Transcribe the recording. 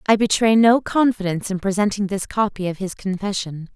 I betray no confidence in presenting this copy of his confession.